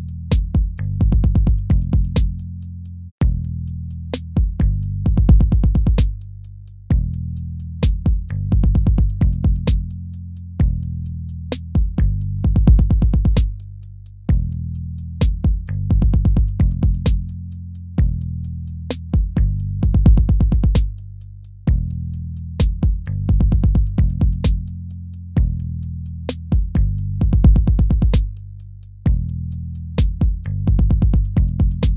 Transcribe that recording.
(no speech)